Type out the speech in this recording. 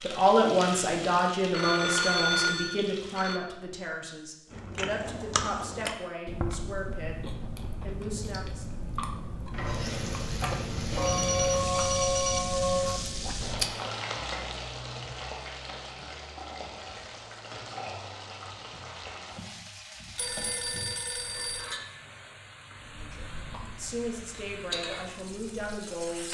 But all at once I dodge in among the stones and begin to climb up to the terraces, get up to the top stepway in the square pit, and loosen out the... As soon as it's daybreak, I shall move down the goals